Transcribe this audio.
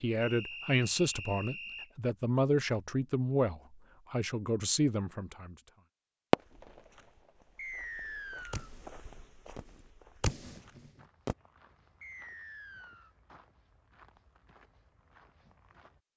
He added, "I insist upon it that the mother shall treat them well. I shall go to see them from time to time."